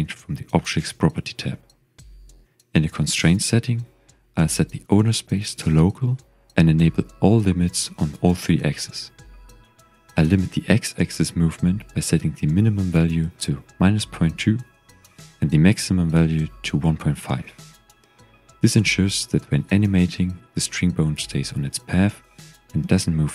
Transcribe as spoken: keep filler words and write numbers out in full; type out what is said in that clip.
from the Objects Property tab. In the Constraint setting, I'll set the owner space to local and enable all limits on all three axes. I'll limit the x-axis movement by setting the minimum value to minus zero point two and the maximum value to one point five. This ensures that when animating, the string bone stays on its path and doesn't move